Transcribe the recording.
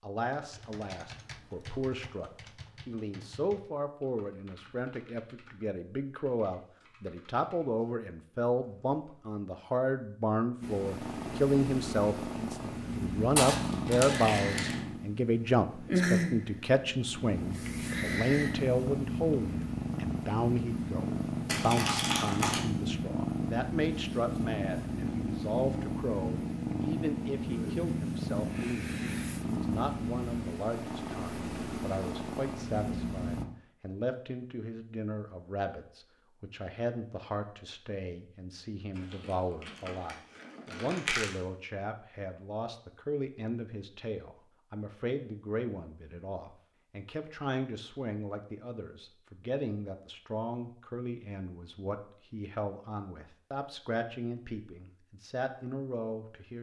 Alas, alas, for poor Strut. He leaned so far forward in his frantic effort to get a big crow out that he toppled over and fell bump on the hard barn floor, killing himself instantly. He run up bare boughs and give a jump, expecting to catch and swing. The lame tail wouldn't hold him, and down he'd go, bounced onto the straw. That made Strut mad, and he resolved to crow, even if he killed himself. He was not one of the largest kind, but I was quite satisfied, and left him to his dinner of rabbits, which I hadn't the heart to stay and see him devoured alive. One poor little chap had lost the curly end of his tail. I'm afraid the gray one bit it off, and kept trying to swing like the others, forgetting that the strong curly end was what he held on with. Stopped scratching and peeping, and sat in a row to hear